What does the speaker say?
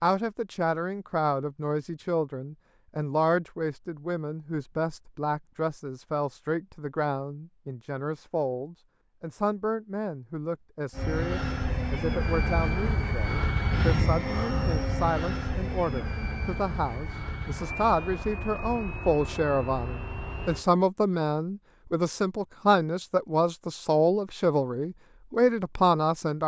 Out of the chattering crowd of noisy children and large-waisted women whose best black dresses fell straight to the ground in generous folds, and sunburnt men who looked as serious as if it were Talmudic day, there suddenly came silence and order to the house. Mrs. Todd received her own full share of honor, and some of the men, with a simple kindness that was the soul of chivalry, waited upon us and